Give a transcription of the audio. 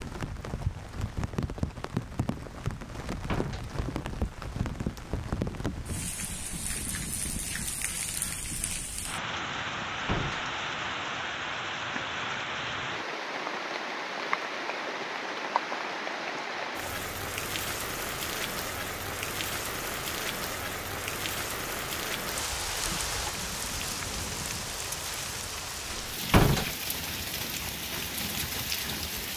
(no speech)